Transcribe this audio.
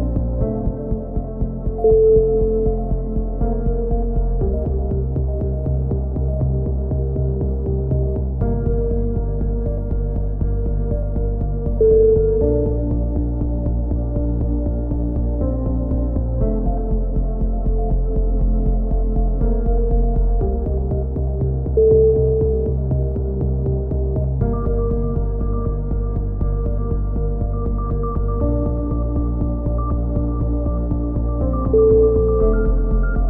(no speech)